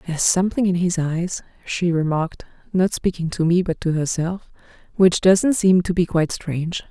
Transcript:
"There's something in his eyes," she remarked, not speaking to me but to herself, "which doesn't seem to be quite strange.